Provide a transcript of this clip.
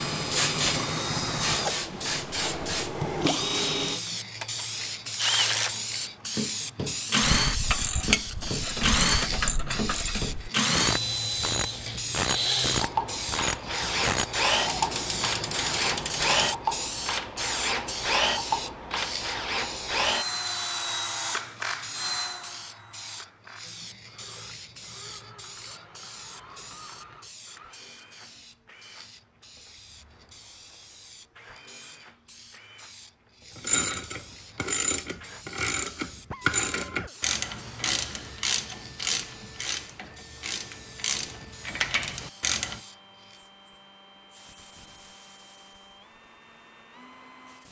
(no speech)